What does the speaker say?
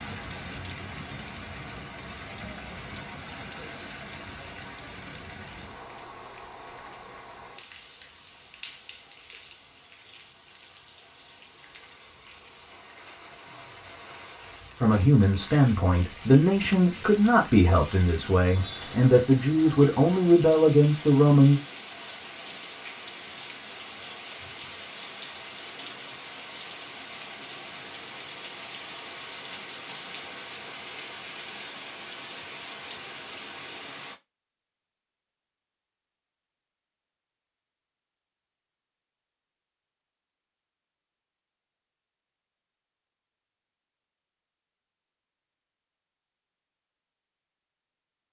From a human standpoint, the nation could not be helped in this way, and that the Jews would only rebel against the Romans